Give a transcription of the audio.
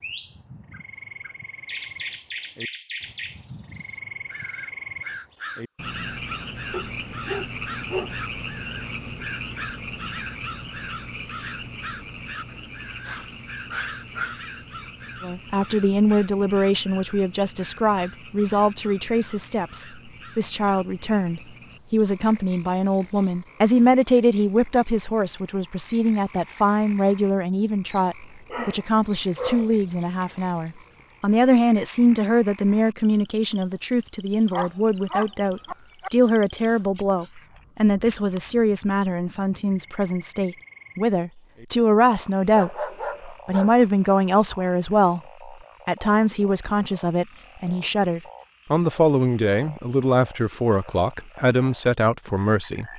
After the inward deliberation which we have just described, resolved to retrace his steps, this child returned. He was accompanied by an old woman. As he meditated, he whipped up his horse, which was proceeding at that fine, regular, and even trot which accomplishes 2 leagues in half an hour. On the other hand, it seemed to her that the mere communication of the truth to the invalid would, without doubt, deal her a terrible blow, and that this was a serious matter in Fantine's present state. Whither? To Arras, no doubt. But he might have been going elsewhere as well. At times he was conscious of it, and he shuddered. On the following day, a little after 4 o'clock, Adam set out for Mercy.